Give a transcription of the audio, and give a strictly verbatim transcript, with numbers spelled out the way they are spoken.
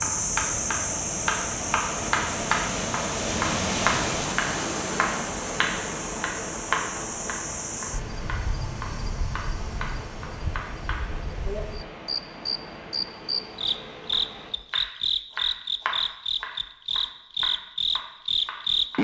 (no speech)